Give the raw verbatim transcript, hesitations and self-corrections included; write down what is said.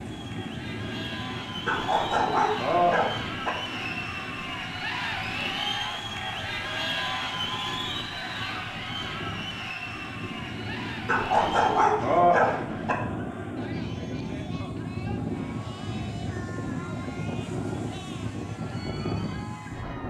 (no speech)